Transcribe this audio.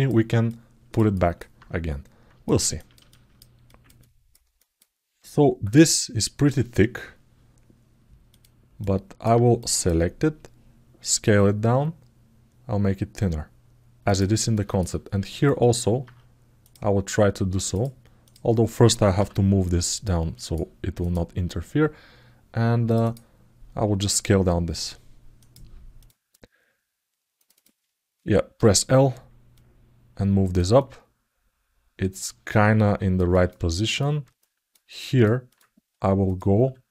we can put it back again. We'll see. So this is pretty thick, but I will select it, scale it down, I'll make it thinner, as it is in the concept. And here also, I will try to do so, although first I have to move this down so it will not interfere, and I will just scale down this. Yeah, press L and move this up. It's kinda in the right position. Here I will go